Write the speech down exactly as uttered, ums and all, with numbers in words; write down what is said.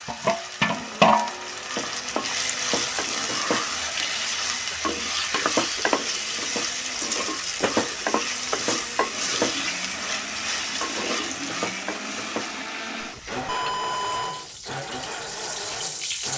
(no speech)